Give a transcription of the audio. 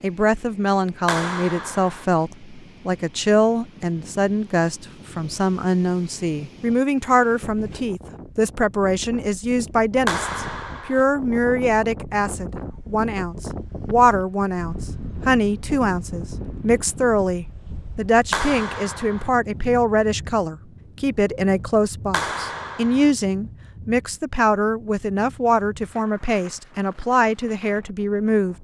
A breath of melancholy made itself felt, like a chill and sudden gust from some unknown sea. Removing tartar from the teeth. This preparation is used by dentists. Pure muriatic acid, 1 ounce. Water, 1 ounce. Honey, 2 ounces. Mix thoroughly. The Dutch pink is to impart a pale reddish color. Keep it in a close box. In using, mix the powder with enough water to form a paste and apply to the hair to be removed.